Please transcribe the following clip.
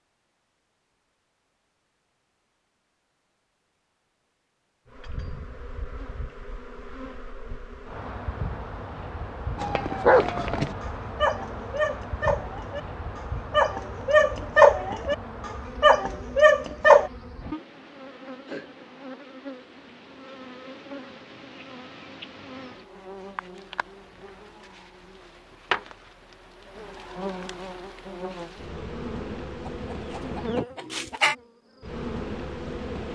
(no speech)